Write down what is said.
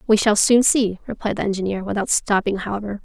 "We shall soon see," replied the engineer, without stopping, however.